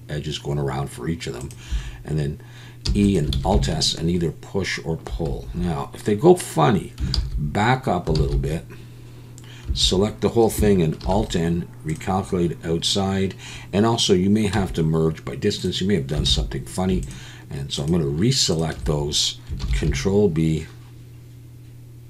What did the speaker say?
edges going around for each of them. And then E and Alt S and either push or pull. Now, if they go funny, back up a little bit, select the whole thing and Alt N, recalculate outside, and also you may have to merge by distance. You may have done something funny, and so I'm going to reselect those, Control B,